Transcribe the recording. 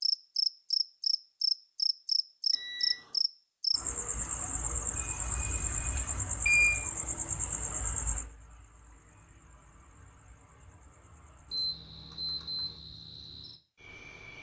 (no speech)